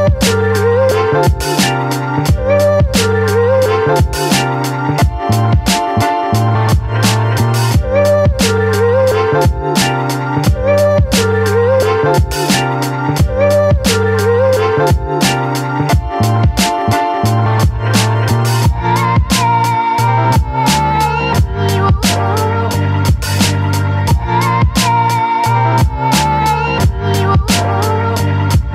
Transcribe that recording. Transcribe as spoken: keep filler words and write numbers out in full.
(no speech)